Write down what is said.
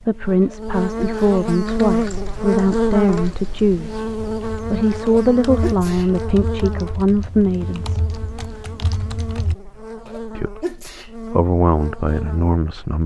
The prince passed before them twice without daring to choose, but he saw the little fly on the pink cheek of one of the maidens. Overwhelmed by an enormous number